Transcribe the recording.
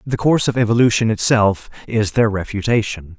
The course of evolution itself is their refutation.